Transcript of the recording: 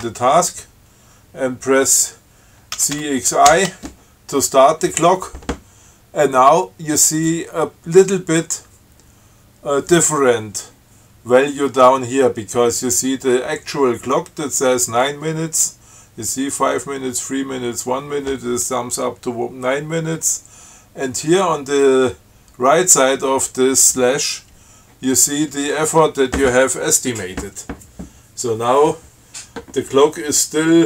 the task and press CXI to start the clock, and now you see a little bit different value down here, because you see the actual clock that says 9 minutes, you see 5 minutes, 3 minutes, 1 minute, it sums up to 9 minutes, and here on the right side of this slash you see the effort that you have estimated. So now the clock is still